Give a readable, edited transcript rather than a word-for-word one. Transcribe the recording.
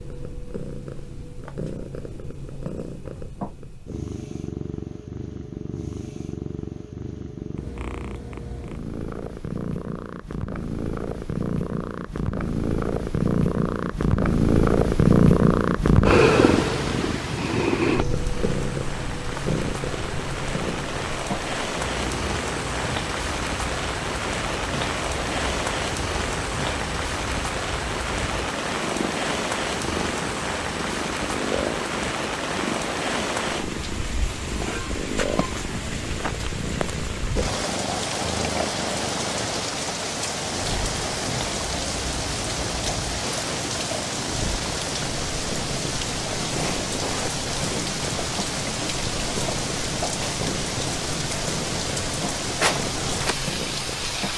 (no speech)